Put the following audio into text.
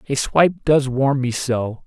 A swipe does warm me so.